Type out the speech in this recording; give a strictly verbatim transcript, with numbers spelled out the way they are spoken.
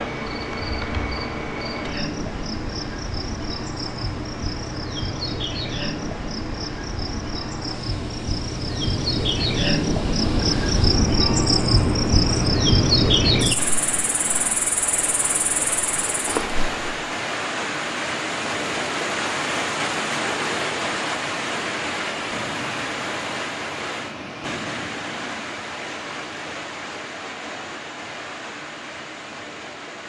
(no speech)